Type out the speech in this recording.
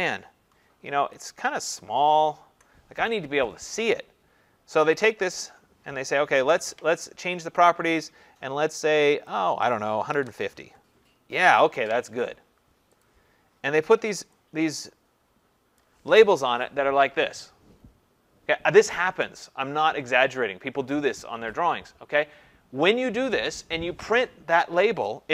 man, you know, it's kind of small. Like, I need to be able to see it. So they take this and they say, okay, let's change the properties, and let's say, oh, I don't know, 150. Yeah, okay, that's good. And they put these labels on it that are like this. Okay, this happens. I'm not exaggerating. People do this on their drawings. Okay, when you do this and you print that label,